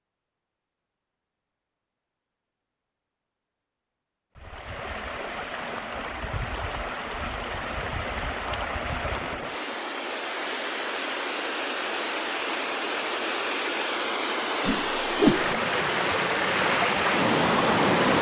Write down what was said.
(no speech)